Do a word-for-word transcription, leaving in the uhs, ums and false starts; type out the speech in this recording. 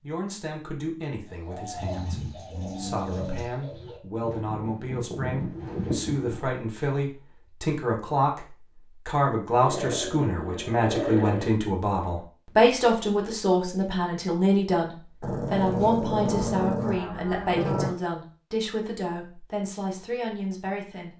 Jornstam could do anything with his hands. Solder a pan, weld an automobile spring, soothe a frightened filly, tinker a clock, carve a Gloucester schooner which magically went into a bottle. Baste often with the sauce in the pan until nearly done. Then add one pint of sour cream and let bake until done. Dish with the dough, then slice three onions very thin.